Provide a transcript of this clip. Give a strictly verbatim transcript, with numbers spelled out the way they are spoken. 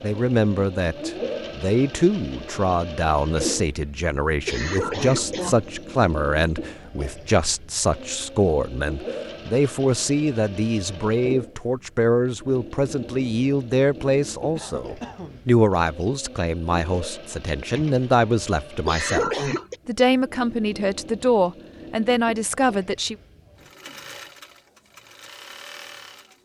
They remember that they too trod down a sated generation with just such clamor and with just such scorn, and they foresee that these brave torchbearers will presently yield their place also. New arrivals claimed my host's attention, and I was left to myself. The dame accompanied her to the door, and then I discovered that she